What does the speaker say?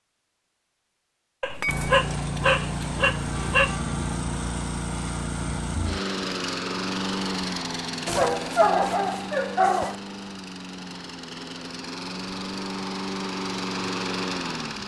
(no speech)